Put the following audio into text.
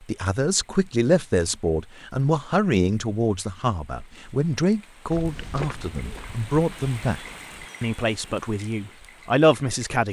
The others quickly left their sport and were hurrying towards the harbour when Drake called after them and brought them back. Any place but with you. I love Mrs. Caddigan.